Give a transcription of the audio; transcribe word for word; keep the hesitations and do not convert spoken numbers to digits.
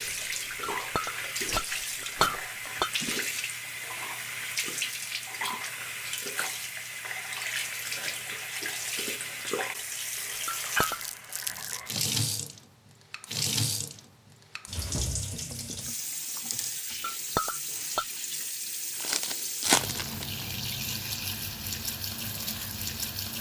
(no speech)